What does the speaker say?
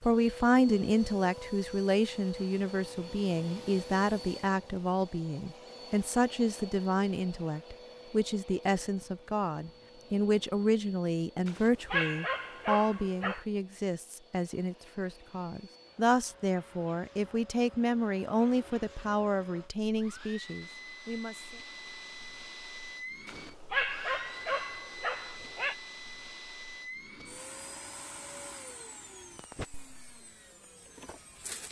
For we find an intellect whose relation to universal being is that of the act of all being, and such is the divine intellect, which is the essence of God, in which originally and virtually all being pre-exists as in its first cause. Thus, therefore, if we take memory only for the power of retaining species, we must